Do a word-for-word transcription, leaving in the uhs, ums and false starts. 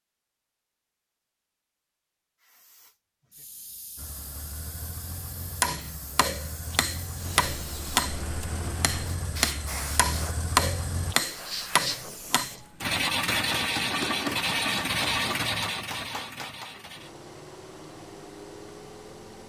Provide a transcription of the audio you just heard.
(no speech)